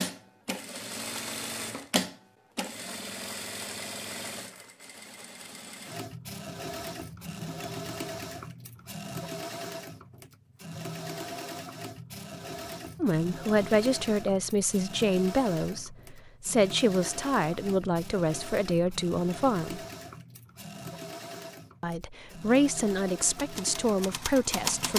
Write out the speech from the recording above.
woman who had registered as Mrs. Jane Bellows said she was tired and would like to rest for a day or two on the farm. Raised an unexpected storm of protest from